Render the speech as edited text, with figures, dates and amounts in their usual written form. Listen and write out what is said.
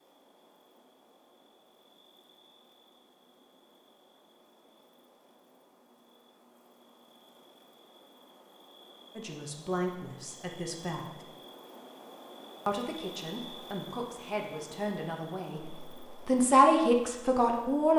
Incredulous blankness at this fact. Out of the kitchen, and the cook's head was turned another way, then Sally Hicks forgot all